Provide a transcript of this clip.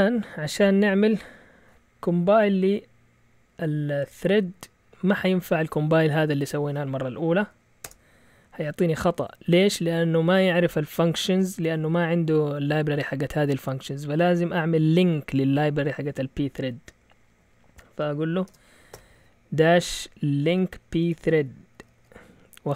عشان نعمل كومبايل للثريد ما حينفع الكومبايل هذا اللي سويناه المرة الأولى، هيعطيني خطأ. ليش؟ لأنه ما يعرف الفانكشنز، لأنه ما عنده اللايبراري حقت هذه الفانكشنز، فلازم أعمل لينك لللايبراري حقت البي ثريد. فأقول له داش لينك بي ثريد